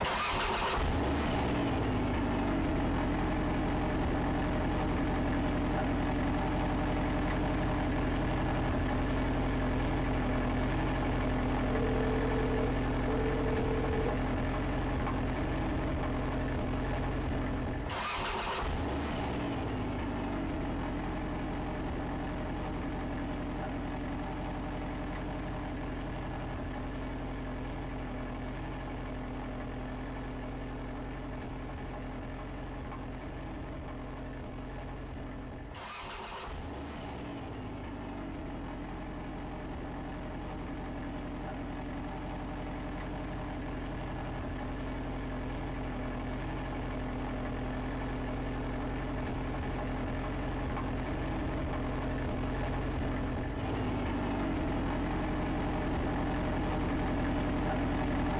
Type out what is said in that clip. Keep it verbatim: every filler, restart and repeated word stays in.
(no speech)